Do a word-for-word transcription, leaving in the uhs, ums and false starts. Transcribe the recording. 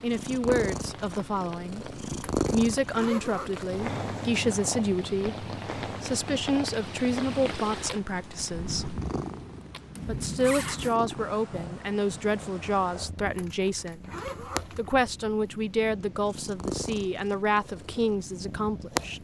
In a few words of the following: music uninterruptedly, Geisha's assiduity, suspicions of treasonable plots and practices. But still its jaws were open, and those dreadful jaws threatened Jason. The quest on which we dared the gulfs of the sea and the wrath of kings is accomplished.